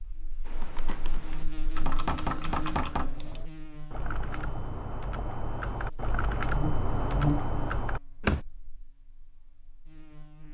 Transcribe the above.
(no speech)